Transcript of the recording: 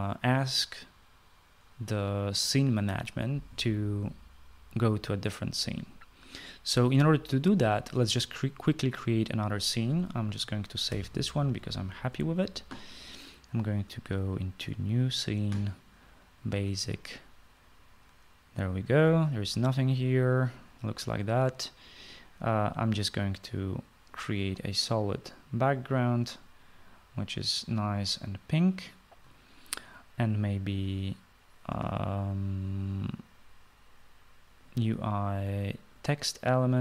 ask the scene management to go to a different scene. So in order to do that, let's just quickly create another scene. I'm just going to save this one because I'm happy with it. I'm going to go into new scene, basic. There we go. There's nothing here. Looks like that. I'm just going to create a solid background, which is nice and pink, and maybe UI text element.